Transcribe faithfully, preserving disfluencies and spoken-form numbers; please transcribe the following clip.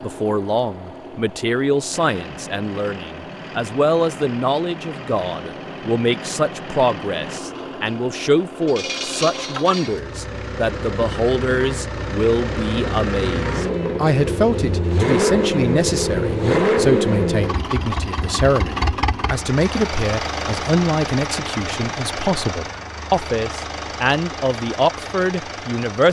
Before long, material science and learning, as well as the knowledge of God, will make such progress and will show forth such wonders that the beholders will be amazed. I had felt it to be essentially necessary so to maintain the dignity of the ceremony as to make it appear as unlike an execution as possible. Office and of the Oxford University